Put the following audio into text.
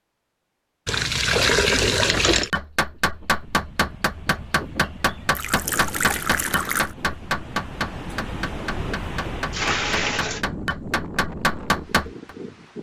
(no speech)